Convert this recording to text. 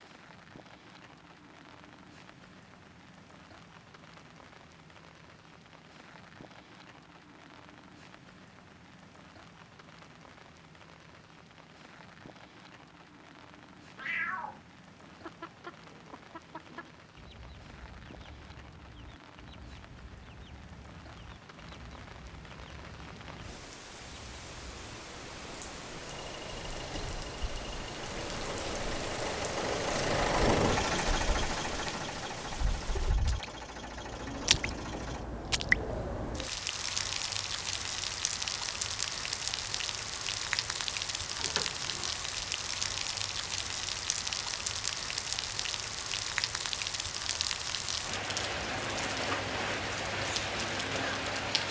(no speech)